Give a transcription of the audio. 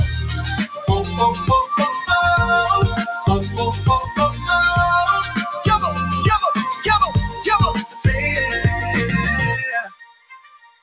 (no speech)